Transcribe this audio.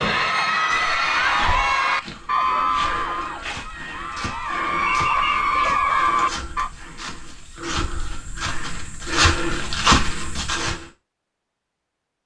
(no speech)